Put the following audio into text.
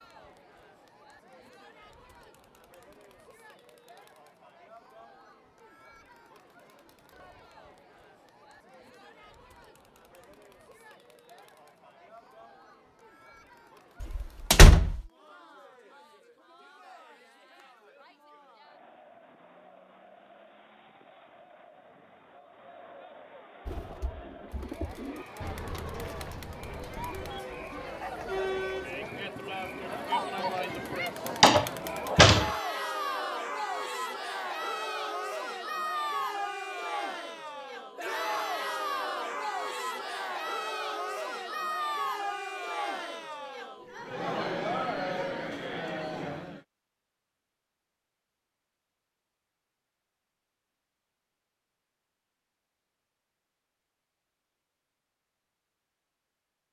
(no speech)